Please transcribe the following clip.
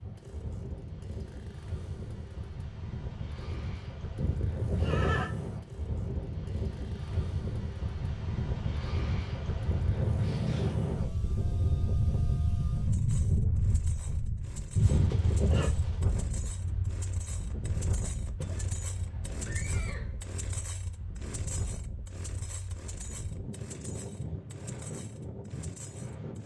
(no speech)